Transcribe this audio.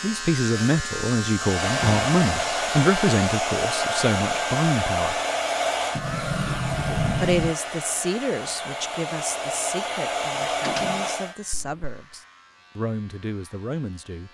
These pieces of metal, as you call them, are money, and represent, of course, so much buying power. But it is the cedars which give us the secret of the happiness of the suburbs. Rome to do as the Romans do,